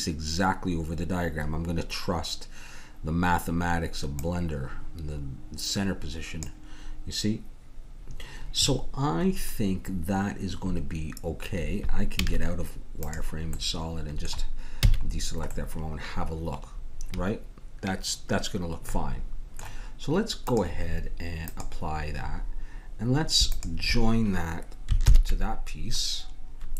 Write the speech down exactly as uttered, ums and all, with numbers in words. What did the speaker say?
exactly over the diagram. I'm going to trust the mathematics of Blender in the center position, you see. So I think that is going to be okay. I can get out of wireframe and solid and just deselect that for a moment, have a look, right? That's that's going to look fine. So let's go ahead and apply that, and let's join that to that piece.